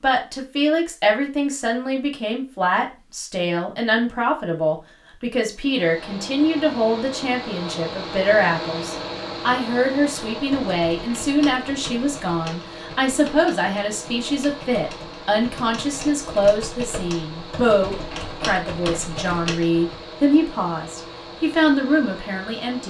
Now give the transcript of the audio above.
But to Felix, everything suddenly became flat, stale, and unprofitable, because Peter continued to hold the championship of bitter apples. I heard her sweeping away, and soon after she was gone, I suppose I had a species of fit. Unconsciousness closed the scene. "Bo!" cried the voice of John Reed. Then he paused. He found the room apparently empty.